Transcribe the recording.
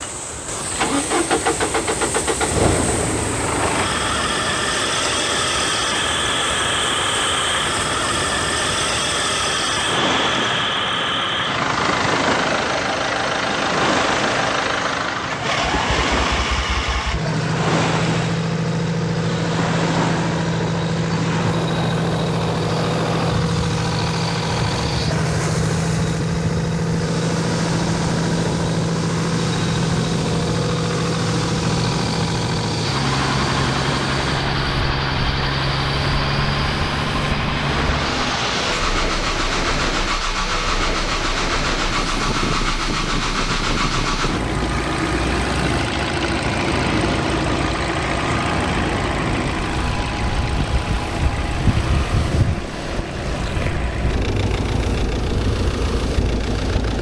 (no speech)